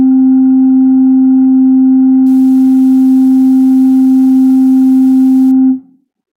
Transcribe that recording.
(no speech)